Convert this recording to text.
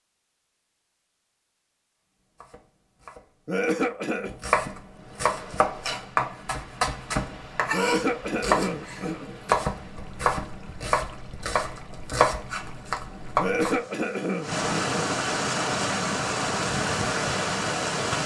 (no speech)